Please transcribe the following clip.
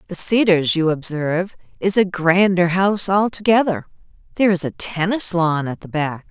The Cedars, you observe, is a grander house altogether. There is a tennis lawn at the back,